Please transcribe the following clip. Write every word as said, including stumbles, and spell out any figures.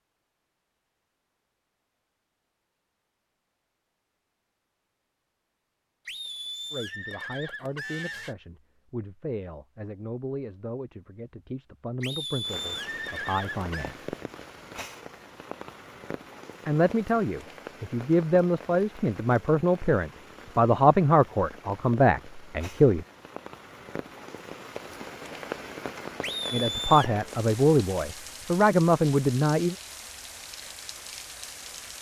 To the highest artistry in the profession would fail as ignobly as though it should forget to teach the fundamental principles of high finance. And let me tell you, if you give them the slightest hint of my personal appearance, by the hopping Harcourt, I'll come back and kill you. And at the pot hat of a bully boy, the ragamuffin would deny even